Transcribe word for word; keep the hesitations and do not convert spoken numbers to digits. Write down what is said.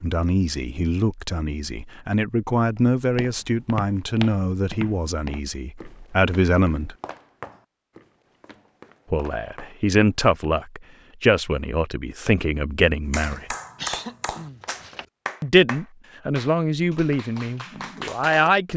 and uneasy. He looked uneasy, and it required no very astute mind to know that he was uneasy, out of his element. Poor lad, he's in tough luck, just when he ought to be thinking of getting married. Didn't, and as long as you believe in me, I, I can